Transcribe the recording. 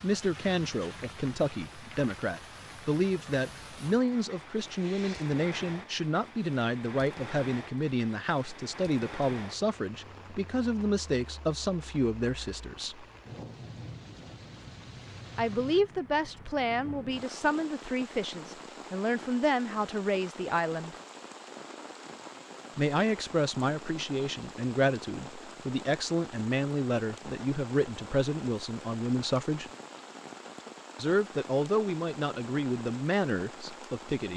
Mr. Cantrill of Kentucky, Democrat, believed that millions of Christian women in the nation should not be denied the right of having a committee in the House to study the problem of suffrage because of the mistakes of some few of their sisters. I believe the best plan will be to summon the 3 fishes and learn from them how to raise the island. May I express my appreciation and gratitude for the excellent and manly letter that you have written to President Wilson on women's suffrage. Observe that although we might not agree with the manners of picketing,